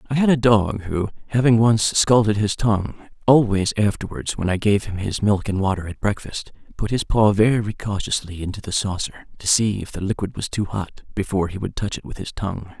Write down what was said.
I had a dog who, having once scalded his tongue, always afterwards when I gave him his milk and water at breakfast, put his paw very cautiously into the saucer to see if the liquid was too hot before he would touch it with his tongue.